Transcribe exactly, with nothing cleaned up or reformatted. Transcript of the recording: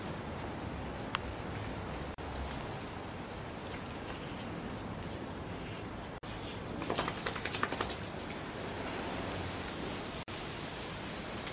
(no speech)